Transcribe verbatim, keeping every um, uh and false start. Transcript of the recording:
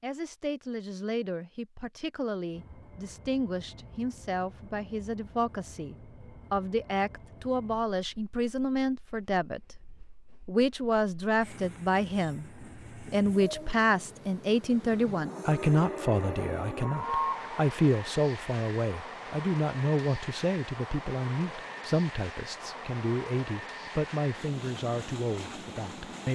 As a state legislator, he particularly distinguished himself by his advocacy of the act to abolish imprisonment for debt, which was drafted by him and which passed in eighteen thirty-one. I cannot, Father dear, I cannot. I feel so far away. I do not know what to say to the people I meet. Some typists can do eighty, but my fingers are too old for that.